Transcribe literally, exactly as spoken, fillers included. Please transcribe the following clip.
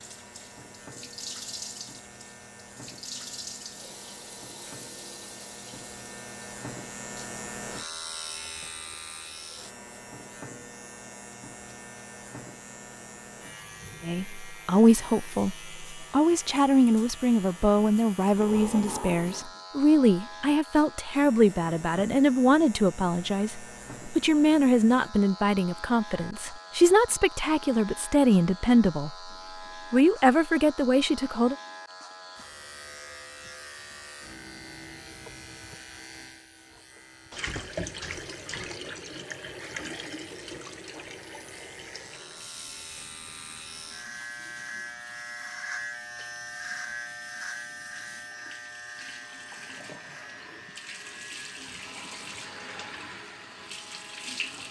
Always hopeful, always chattering and whispering of her beau and their rivalries and despairs. Really, I have felt terribly bad about it and have wanted to apologize, but your manner has not been inviting of confidence. She's not spectacular, but steady and dependable. Will you ever forget the way she took hold of...